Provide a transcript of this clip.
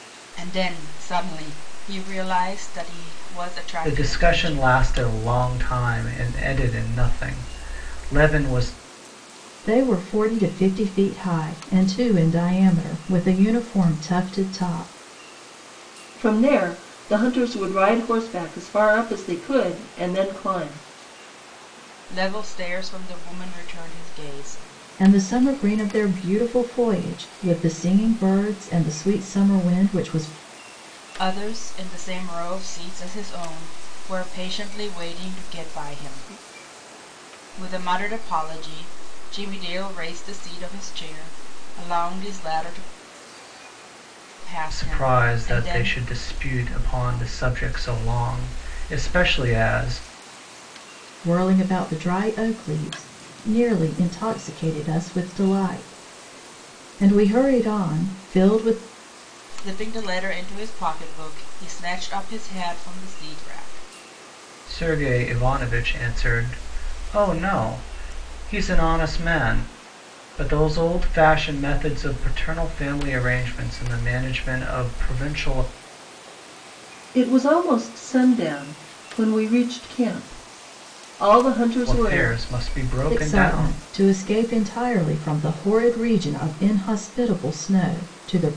And then suddenly he realized that he was attracted. The discussion lasted a long time and ended in nothing. Levin was... They were 40 to 50 feet high and 2 in diameter, with a uniform tufted top. From there, the hunters would ride horseback as far up as they could and then climb. Level stares from the woman returned his gaze. And the summer green of their beautiful foliage, with the singing birds and the sweet summer wind which was... Others, in the same row of seats as his own, were patiently waiting to get by him. With a muttered apology, Jimmie Dale raised the seat of his chair, allowing his ladder to pass him. Surprised that they should dispute upon the subject so long, especially as, whirling about the dry oak leaves, nearly intoxicated us with delight. And we hurried on, filled with... Slipping the letter into his pocketbook, he snatched up his hat from the seat rack. Sergei Ivanovich answered, "Oh no, he's an honest man." But those old-fashioned methods of paternal family arrangements in the management of provincial... It was almost sundown when we reached camp. All the hunters were affairs must be broken down to escape entirely from the horrid region of inhospitable snow to the